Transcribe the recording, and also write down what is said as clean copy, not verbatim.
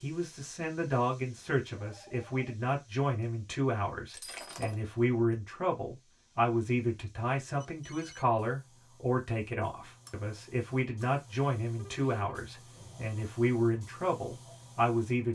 He was to send the dog in search of us if we did not join him in 2 hours, and if we were in trouble, I was either to tie something to his collar or take it off. If we did not join him in 2 hours, and if we were in trouble, I was either